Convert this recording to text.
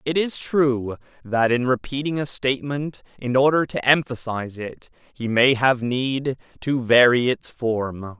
It is true that in repeating a statement in order to emphasize it, he may have need to vary its form.